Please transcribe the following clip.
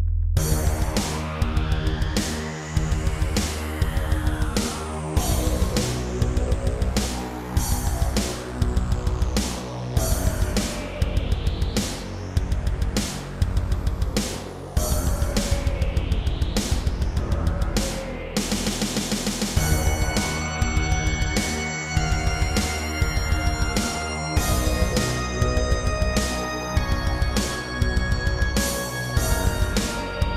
(no speech)